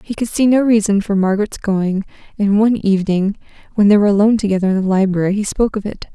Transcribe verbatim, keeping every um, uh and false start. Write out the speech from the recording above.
He could see no reason for Margaret's going, and one evening, when they were alone together in the library, he spoke of it.